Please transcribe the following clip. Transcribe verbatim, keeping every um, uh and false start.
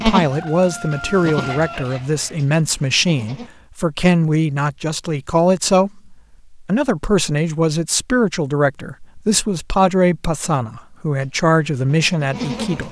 pilot was the material director of this immense machine, for can we not justly call it so? Another personage was its spiritual director. This was Padre Passanha, who had charge of the mission at Iquitos.